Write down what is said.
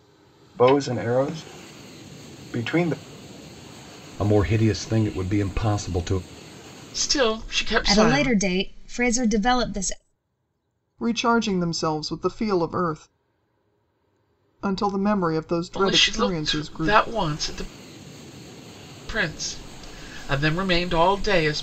bows and arrows. Between a more hideous thing it would be impossible to... Still, she kept silent. At a later date, Fraser developed this... recharging themselves with the feel of Earth, until the memory of those dread experiences grew. That once at the Prince, and then remained all day as